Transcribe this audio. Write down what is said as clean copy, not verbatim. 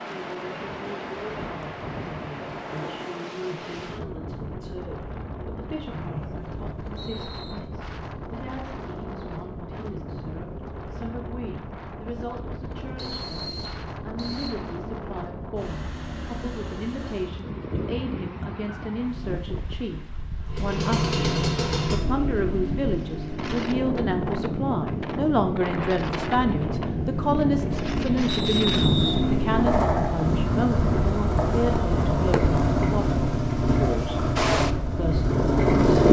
The potential costs are tough to say to Smith, but as he was wanting his dessert, Sam agreed. The result was a generous, unlimited supply of corn, coupled with an invitation to aid him against an insurgent chief, one Astur, the plunder of whose villages would yield an ample supply. No longer in dread of the Spaniards, the colonists saluted the newcomer. The cannon on the Irish Moor cleared away to blow past the wattle, and paused. Personal.